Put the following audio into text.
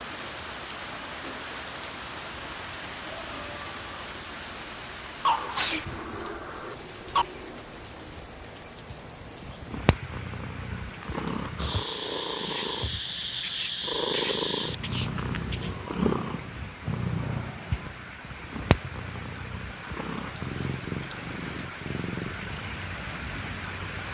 (no speech)